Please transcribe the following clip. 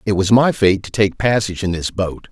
It was my fate to take passage in this boat.